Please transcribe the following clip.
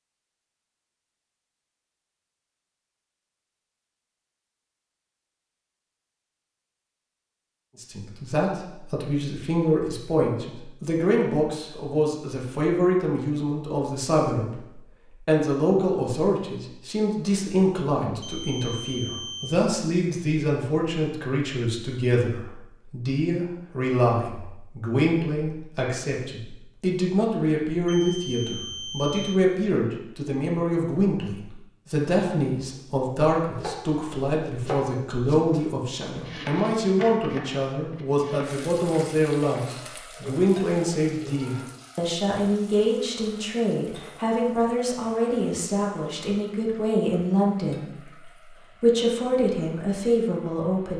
That at which the finger is pointed. The green box was the favorite amusement of the suburb, and the local authorities seemed disinclined to interfere. Thus lived these unfortunate creatures together. Deer rely, Gwynplaine accepted. It did not reappear in the theatre, but it reappeared to the memory of Gwynplaine. The Daphnes of darkness took flight before the Chloe of shadow. A mighty want of each other was at the bottom of their loves. Gwynplaine saved Deer. Alicia engaged in trade, having brothers already established in a good way in London, which afforded him a favourable opening.